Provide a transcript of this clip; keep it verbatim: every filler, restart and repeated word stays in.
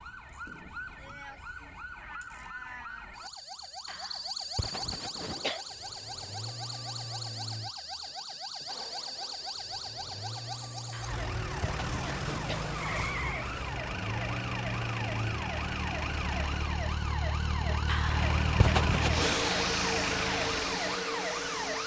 (no speech)